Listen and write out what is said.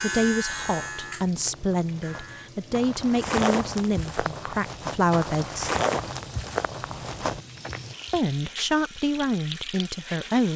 The day was hot and splendid, a day to make the leaves limp and crack the flower beds. She turned sharply round into her own.